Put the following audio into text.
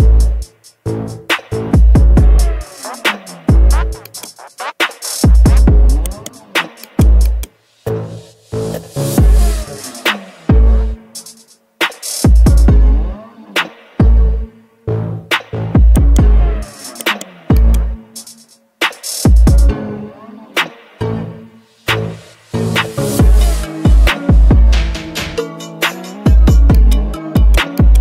(no speech)